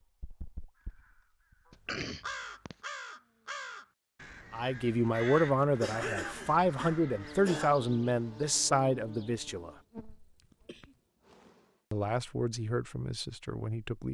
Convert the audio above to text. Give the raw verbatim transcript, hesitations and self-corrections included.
I give you my word of honor that I have five hundred thirty thousand men this side of the Vistula. The last words he heard from his sister when he took leave